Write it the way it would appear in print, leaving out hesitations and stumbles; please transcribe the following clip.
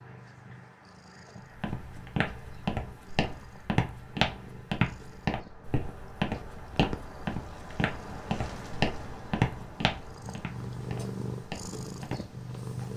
(no speech)